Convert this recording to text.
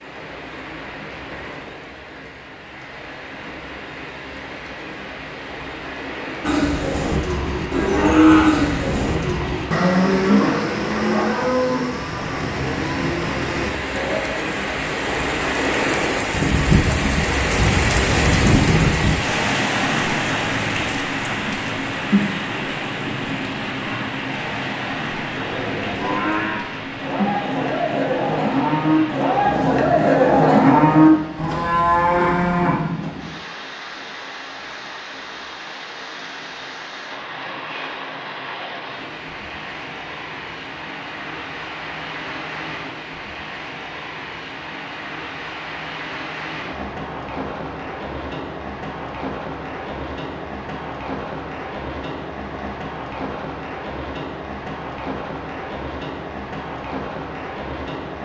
(no speech)